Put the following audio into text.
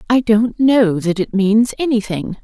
I don't know that it means anything.